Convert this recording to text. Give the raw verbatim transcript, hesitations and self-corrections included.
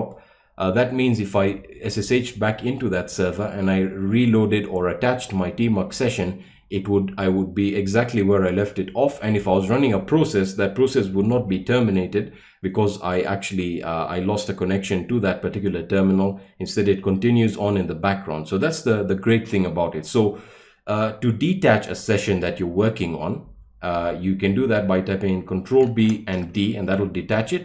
Uh, that means if I S S H back into that server and I reloaded or attached my tmux session, it would I would be exactly where I left it off. And if I was running a process, that process would not be terminated because I actually uh, I lost a connection to that particular terminal. Instead, it continues on in the background. So that's the the great thing about it. So uh, to detach a session that you're working on, uh, you can do that by typing in control B and D, and that will detach it.